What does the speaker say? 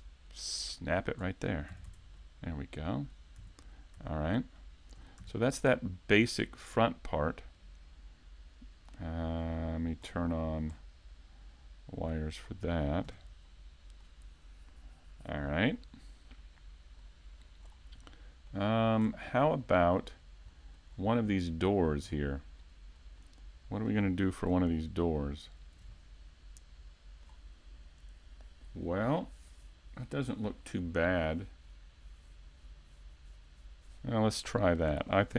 snap it right there. There we go. All right. So that's that basic front part. Let me turn on wires for that. All right. How about one of these doors here? What are we going to do for one of these doors? Well, that doesn't look too bad. Now let's try that. I think